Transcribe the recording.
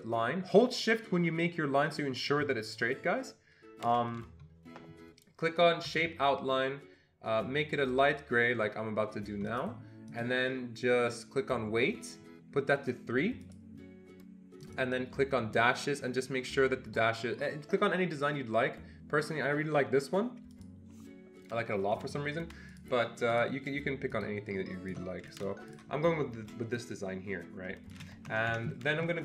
line. Hold shift when you make your line so you ensure that it's straight, guys. Click on shape outline, make it a light gray like I'm about to do now, and then just click on weight, put that to 3, and then click on dashes and just make sure that the dashes, click on any design you'd like. Personally, I really like this one. I like it a lot for some reason, but you can pick on anything that you really like. So I'm going with this design here, right? And then I'm gonna